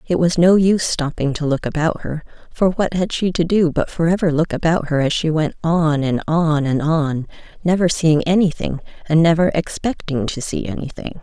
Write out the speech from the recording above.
It was no use stopping to look about her, for what had she to do but forever look about her as she went on and on and on, never seeing anything and never expecting to see anything.